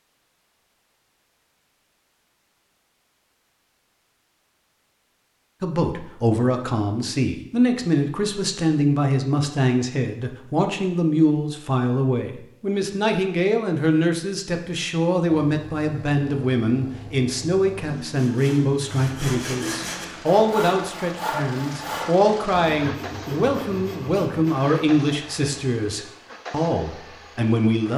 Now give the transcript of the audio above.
A boat over a calm sea. The next minute Chris was standing by his Mustang's head, watching the mules file away. When Miss Nightingale and her nurses stepped ashore, they were met by a band of women in snowy caps and rainbow-striped petticoats, all with outstretched hands, all crying, "Welcome, welcome, our English sisters." All, and when we love